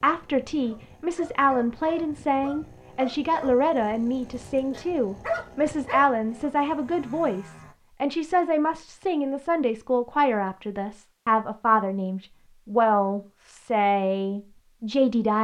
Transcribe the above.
After tea, Mrs. Allen played and sang, and she got Loretta and me to sing too. Mrs. Allen says I have a good voice, and she says I must sing in the Sunday school choir after this. Have a father named, well, say, J.D.